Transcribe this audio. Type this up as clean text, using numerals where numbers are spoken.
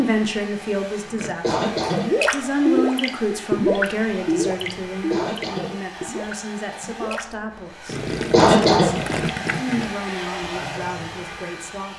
venture in the field was disastrous. His unwilling recruits from Bulgaria deserted to Rome, and he met the Saracens at Sebastopol. And the Roman army was routed with great slaughter.